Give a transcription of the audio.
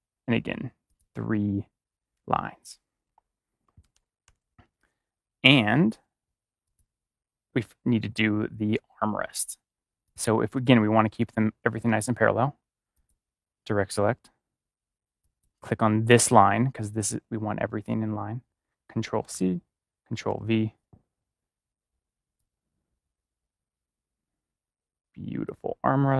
And again, 3 lines. And we need to do the armrest. So if, again, we want to keep everything nice and parallel, direct select, click on this line, because we want everything in line. Control C, Control V. Beautiful armrest.